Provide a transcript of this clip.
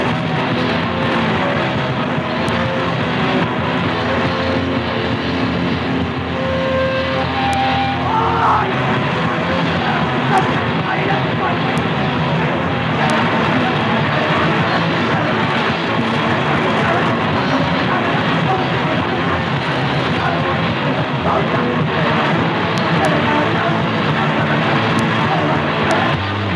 (no speech)